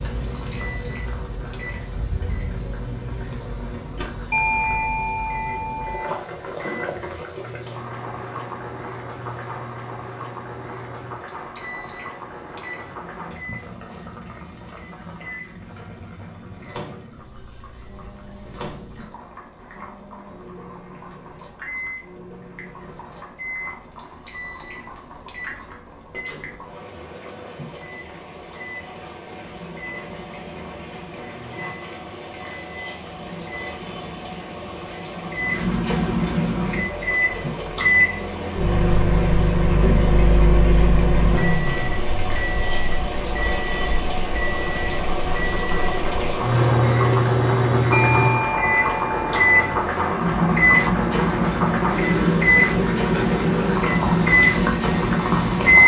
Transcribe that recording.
(no speech)